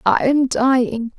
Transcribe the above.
I'm dying.